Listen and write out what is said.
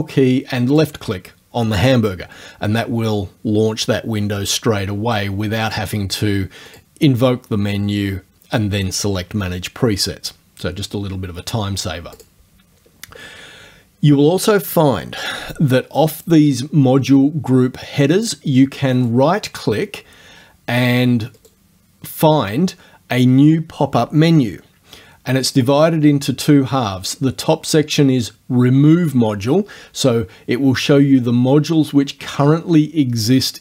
key and left click on the hamburger, and that will launch that window straight away without having to invoke the menu and then select manage presets. So just a little bit of a time saver. You will also find that off these module group headers, you can right click and find a new pop-up menu. And it's divided into two halves. The top section is remove module. So it will show you the modules which currently exist